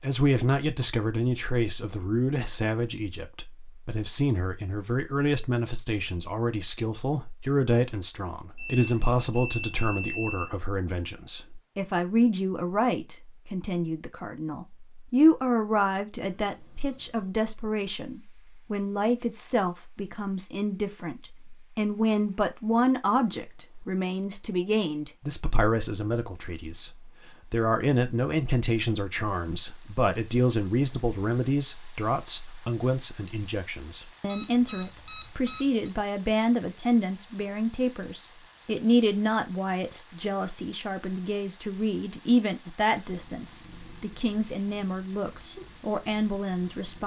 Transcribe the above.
As we have not yet discovered any trace of the rude, savage Egypt, but have seen her in her very earliest manifestations already skilful, erudite, and strong, it is impossible to determine the order of her inventions. "If I read you aright," continued the cardinal, "you are arrived at that pitch of desperation when life itself becomes indifferent, and when but one object remains to be gained." This papyrus is a medical treatise. There are in it no incantations or charms, but it deals in reasonable remedies, draughts, unguents, and injections. "Then enter it, preceded by a band of attendants bearing tapers." It needed not Wyat's jealousy-sharpened gaze to read, even at that distance, the king's enamoured looks, or Anne Boleyn's response.